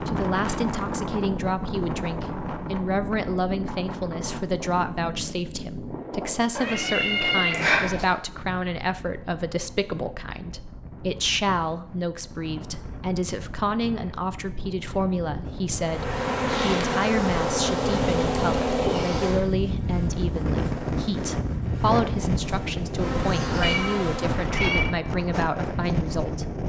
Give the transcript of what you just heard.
to the last intoxicating drop he would drink, in reverent loving thankfulness for the draught vouchsafed him. Excess of a certain kind was about to crown an effort of a despicable kind. "It shall," Noakes breathed, and as if conning an oft-repeated formula, he said, "The entire mass should deepen in color, regularly and evenly." Heat. Followed his instructions to a point where I knew a different treatment might bring about a fine result.